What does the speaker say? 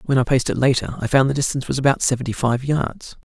When I paced it later, I found the distance was about 75 yards.